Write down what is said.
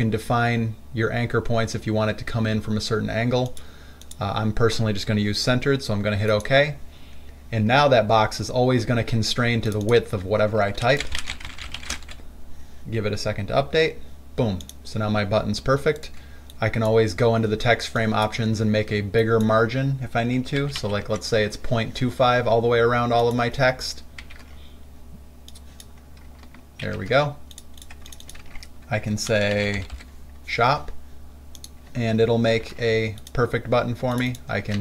You can define your anchor points if you want it to come in from a certain angle. I'm personally just going to use centered, so I'm going to hit OK. And now that box is always going to constrain to the width of whatever I type. Give it a second to update. Boom. So now my button's perfect. I can always go into the text frame options and make a bigger margin if I need to. So like let's say it's 0.25 all the way around all of my text. There we go. I can say shop and it'll make a perfect button for me. I can